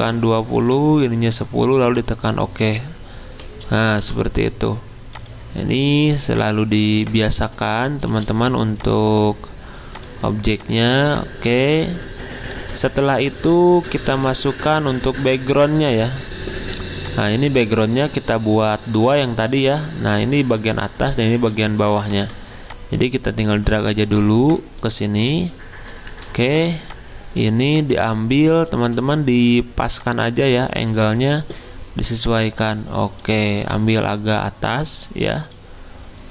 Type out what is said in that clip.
tekan 20, ininya 10, lalu ditekan OK. Nah, seperti itu. Ini selalu dibiasakan teman-teman untuk objeknya. Oke. Setelah itu kita masukkan untuk backgroundnya ya. Nah, ini backgroundnya kita buat 2 yang tadi ya. Nah, ini bagian atas dan ini bagian bawahnya. Jadi kita tinggal drag aja dulu ke sini. Oke. Ini diambil teman-teman, dipaskan aja ya, angle-nya disesuaikan. Oke, ambil agak atas ya.